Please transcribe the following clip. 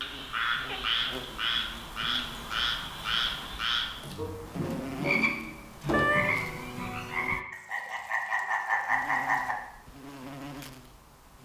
(no speech)